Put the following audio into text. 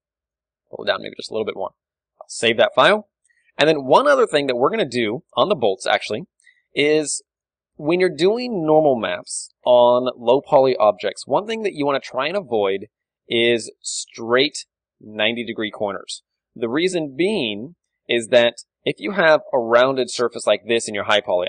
Pull it down maybe just a little bit more. I'll save that file. And then one other thing that we're going to do on the bolts, actually, is when you're doing normal maps on low poly objects, one thing that you want to try and avoid is straight 90-degree corners. The reason being is that if you have a rounded surface like this in your high poly